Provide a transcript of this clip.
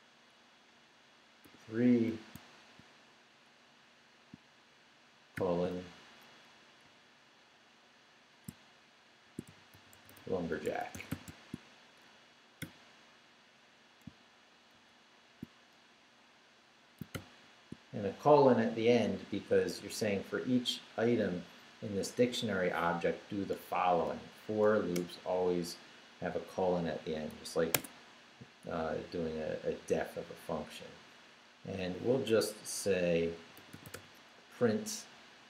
3 colon lumberjack. And a colon at the end because you're saying for each item in this dictionary object, do the following. For loops always have a colon at the end, just like doing a def of a function. And we'll just say print